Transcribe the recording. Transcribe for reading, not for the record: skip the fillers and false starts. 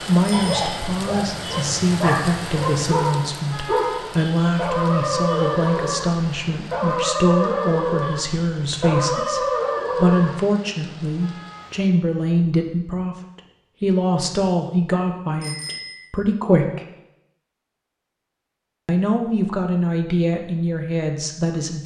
Mine was surprised to see the effect of this announcement, and laughed when he saw the blank astonishment which stole over his hearers' faces. But unfortunately, Chamberlain didn't profit. He lost all he got by it, pretty quick. I know you've got an idea in your heads that is